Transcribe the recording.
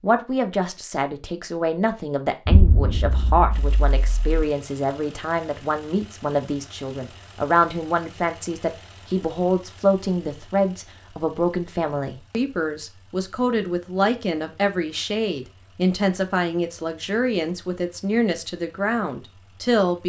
What we have just said takes away nothing of the anguish of heart which one experiences every time that one meets one of these children, around whom one fancies that he beholds floating the threads of a broken family. Creepers was coated with lichen of every shade, intensifying its luxuriance with its nearness to the ground, till,